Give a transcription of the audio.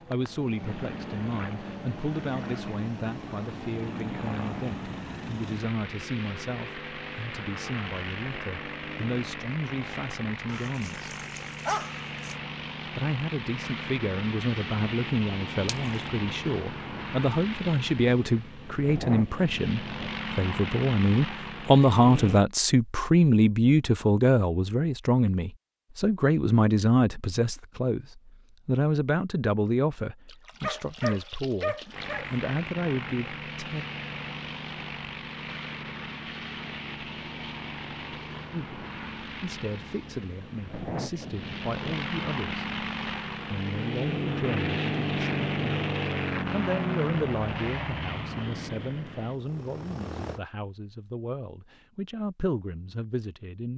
I was sorely perplexed in mind, and pulled about this way and that by the fear of incurring a debt, and the desire to see myself, and to be seen by Yoletta, in those strangely fascinating garments. But I had a decent figure and was not a bad-looking young fellow, I was pretty sure, and the hope that I should be able to create an impression, favourable, I mean, on the heart of that supremely beautiful girl was very strong in me. So great was my desire to possess the clothes, that I was about to double the offer, which struck me as poor, and add that I would give 10. He stared fixedly at me, assisted by all the others. And then we were in the library of the house in the 7,000 volumes of the houses of the world, which our pilgrims have visited in